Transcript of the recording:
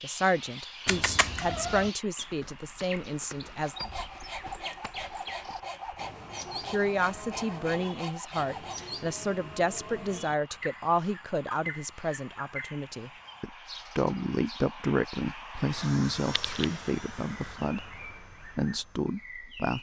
The sergeant, who had sprung to his feet at the same instant as curiosity burning in his heart and a sort of desperate desire to get all he could out of his present opportunity. The dog leaped up directly, placing himself 3 feet above the flood, and stood back